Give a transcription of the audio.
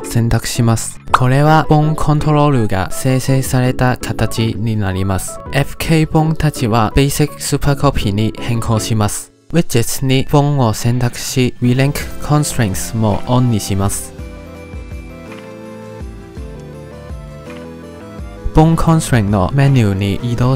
選択します。これはボンコントロールが生成された形になります。FK ボンたちは Basic Super Copy に変更します。Widgets にボンを選択し、Relink Constraints もオンにします。ボン Constraint のメニューに移動